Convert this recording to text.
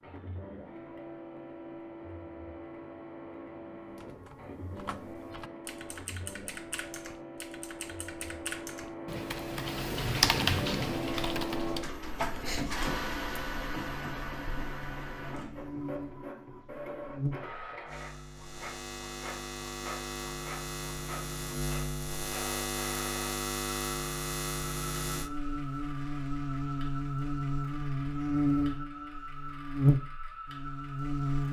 (no speech)